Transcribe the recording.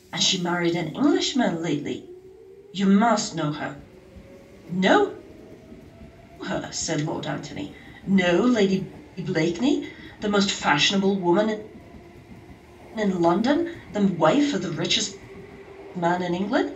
And she married an Englishman lately. You must know her." "No her," said Lord Antony. "No, Lady Blakeney, the most fashionable woman in London, the wife of the richest man in England?